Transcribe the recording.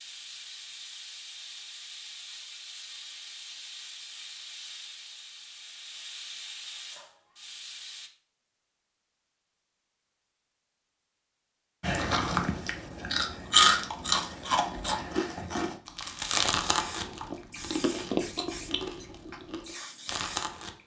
(no speech)